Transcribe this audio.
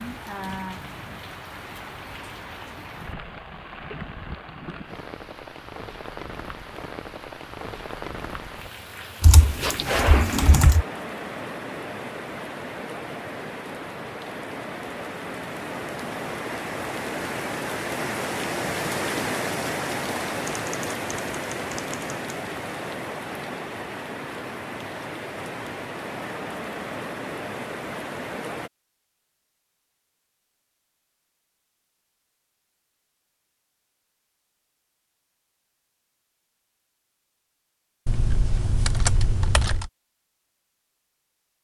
(no speech)